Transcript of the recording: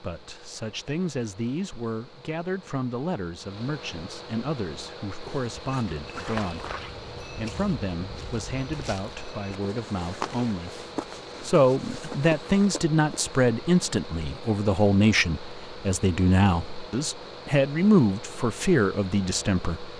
But such things as these were gathered from the letters of merchants and others who corresponded abroad, and from them was handed about by word of mouth only, so that things did not spread instantly over the whole nation, as they do now, had removed for fear of the distemper.